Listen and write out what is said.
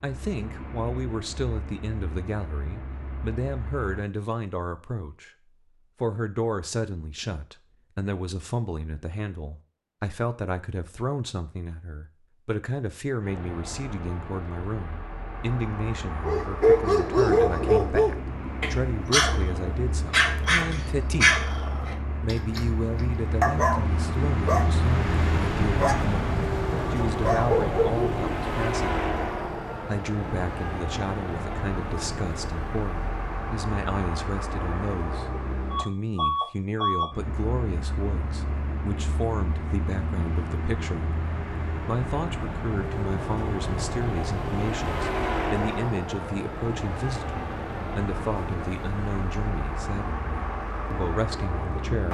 I think, while we were still at the end of the gallery, Madame heard and divined our approach, for her door suddenly shut, and there was a fumbling at the handle. I felt that I could have thrown something at her, but a kind of fear made me recede again toward my room. Indignation, however, quickly returned, and I came back, treading briskly as I did so. "Madame Petit, maybe you will read at the left in the slowly, my dearest mother." She was devouring all that was passing. I drew back into the shadow with a kind of disgust and horror, as my eyes rested on those, to me, funereal but glorious woods, which formed the background of the picture. My thoughts recurred to my father's mysterious inclinations, and the image of the approaching visitor, and the thought of the unknown journey saddened me. While resting on the chair,